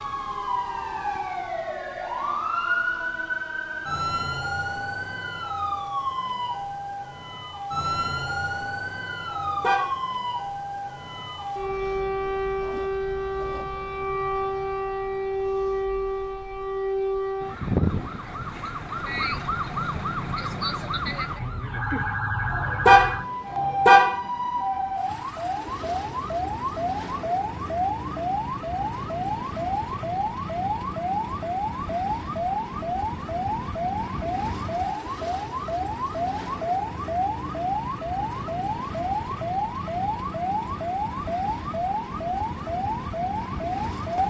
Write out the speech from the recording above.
(no speech)